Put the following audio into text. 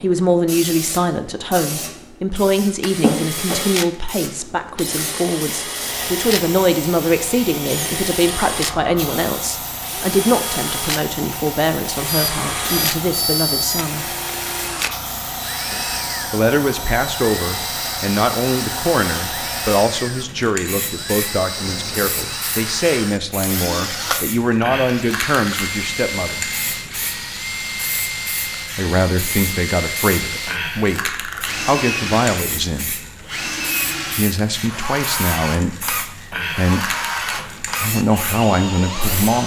He was more than usually silent at home, employing his evenings in a continual pace backwards and forwards, which would have annoyed his mother exceedingly if it had been practised by anyone else, and did not tend to promote any forbearance on her part, even to this beloved son. The letter was passed over, and not only the coroner, but also his jury looked at both documents carefully. They say, Miss Langmore, that you were not on good terms with your stepmother. I rather think they got afraid of it. Wait, I'll get the violators in. He has asked me twice now, and I don't know how I'm going to put him off.